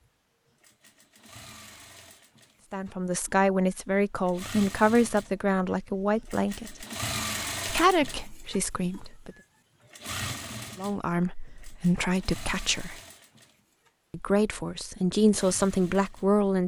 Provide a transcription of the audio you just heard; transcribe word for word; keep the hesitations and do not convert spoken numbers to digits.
From the sky when it's very cold and covers up the ground like a white blanket. "Kadok!" she screamed, but the long arm and tried to catch her. Great force, and Jean saw something black whirl and